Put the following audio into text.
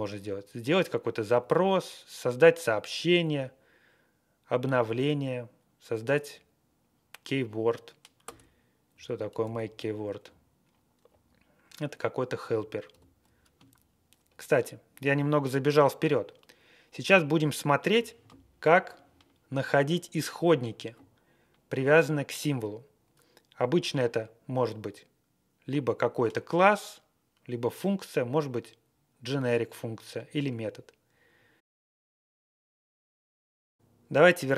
можно сделать? Сделать какой-то запрос, создать сообщение, обновление, создать keyword. Что такое make keyword? Это какой-то helper. Кстати, я немного забежал вперед. Сейчас будем смотреть, как находить исходники, привязанные к символу. Обычно это может быть либо какой-то класс, либо функция, может быть generic функция или метод. Давайте вернемся.